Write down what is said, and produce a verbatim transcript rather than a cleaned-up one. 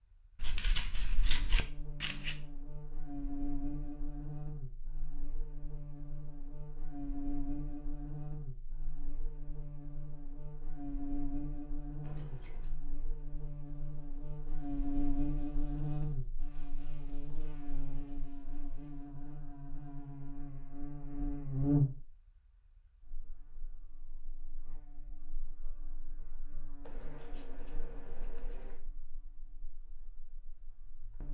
(no speech)